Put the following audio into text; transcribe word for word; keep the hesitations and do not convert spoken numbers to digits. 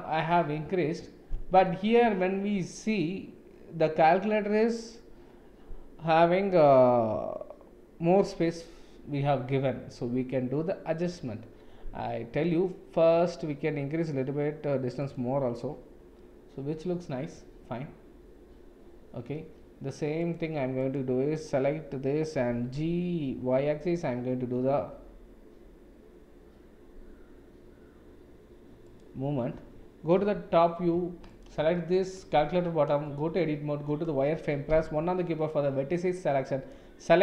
I have increased, but here when we see the calculator is having uh, more space we have given, so we can do the adjustment. I tell you, first we can increase a little bit uh, distance more also, so which looks nice, fine. Okay, the same thing I am going to do is select this, and G Y axis I am going to do the movement. Go to the top view, select this calculator bottom, go to edit mode, go to the wireframe, press one on the keyboard for the vertices selection, select